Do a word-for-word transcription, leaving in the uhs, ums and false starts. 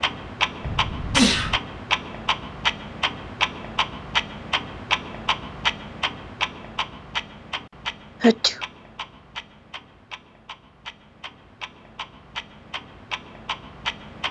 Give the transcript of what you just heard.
Achoo.